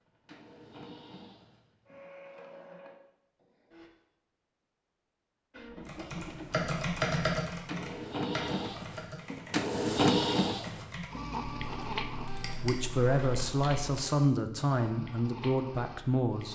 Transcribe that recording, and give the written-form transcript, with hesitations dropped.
which forever slice asunder time and the broad-backed moors.